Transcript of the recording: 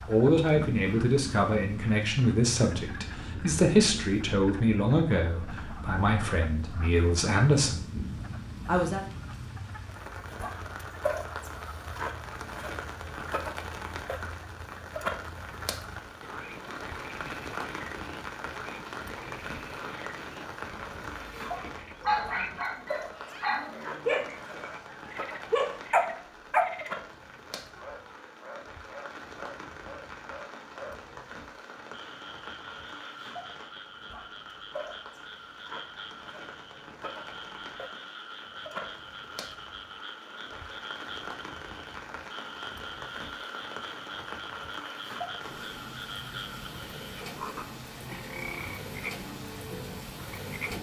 All that I have been able to discover in connection with this subject is the history told me long ago by my friend Niels Andersen. How was that?